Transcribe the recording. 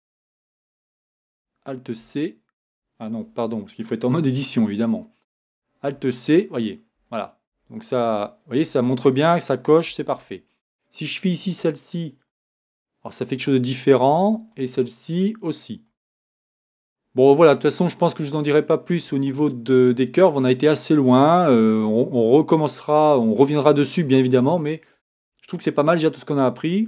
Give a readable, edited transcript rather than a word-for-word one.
Alt C. Ah non, pardon, parce qu'il faut être en mode édition, évidemment. Alt C, voyez, voilà. Donc ça, vous voyez, ça montre bien, ça coche, c'est parfait. Si je fais ici celle-ci, alors ça fait quelque chose de différent, et celle-ci aussi. Bon voilà, de toute façon, je pense que je vous en dirai pas plus au niveau des curves, on a été assez loin, on recommencera, on reviendra dessus bien évidemment, mais je trouve que c'est pas mal déjà tout ce qu'on a appris.